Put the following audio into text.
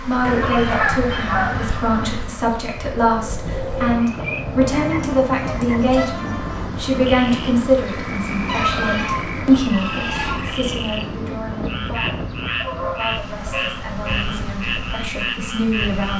Margaret gave up talking about this branch of the subject at last, and, returning to the fact of the engagement, she began to consider it in some fresh light. Thinking of this, sitting over the drawing-room fire, rather restless and uneasy under the pressure of this newly aroused